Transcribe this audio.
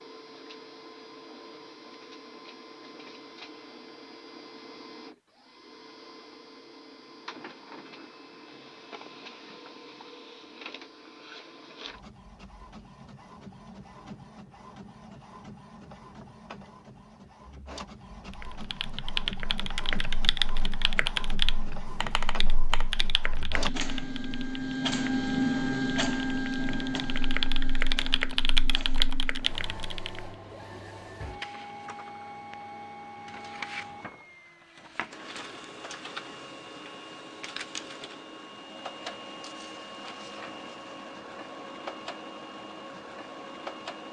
(no speech)